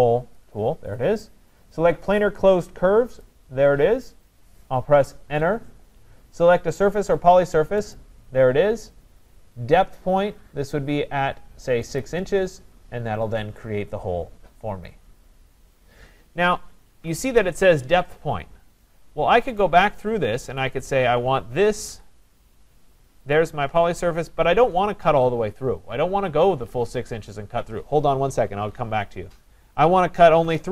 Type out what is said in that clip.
tool. There it is. Select planar closed curves. There it is. I'll press Enter. Select a surface or polysurface. There it is. Depth point. This would be at, say, 6 inches, and that'll then create the hole for me. Now, you see that it says depth point. Well, I could go back through this, and I could say I want this. There's my polysurface, but I don't want to cut all the way through. I don't want to go the full 6 inches and cut through. Hold on one second. I'll come back to you. I want to cut only 3